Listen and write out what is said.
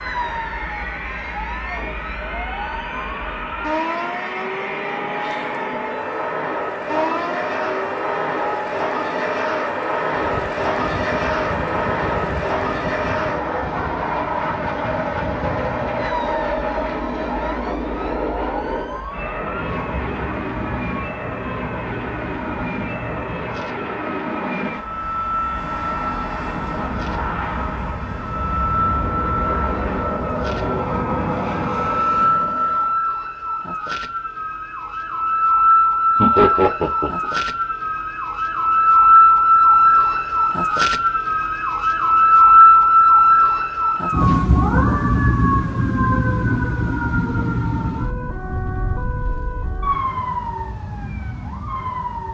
(no speech)